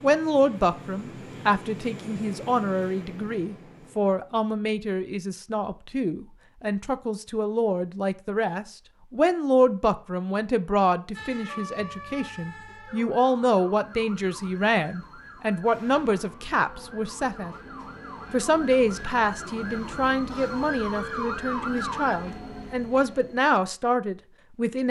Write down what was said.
When Lord Buckram, after taking his honorary degree, for alma mater is a snob too, and truckles to a lord like the rest, when Lord Buckram went abroad to finish his education, you all know what dangers he ran, and what numbers of caps were set at. For some days past he had been trying to get money enough to return to his child, and was but now started, within